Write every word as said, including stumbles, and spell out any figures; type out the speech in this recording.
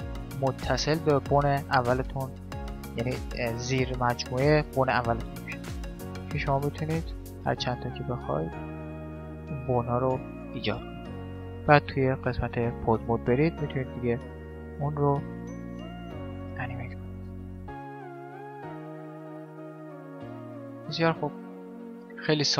متصل به پون اولتون، یعنی زیر مجموعه پون اولتون میشه که شما بتونید هر چند تا که بخواید بون ها رو ایجاد کنید. بعد توی قسمت پود مود برید، میتونید دیگه اون رو انیمیت کنید. بسیار خوب، خیلی ساده